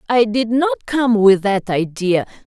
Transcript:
I did not come with that idea.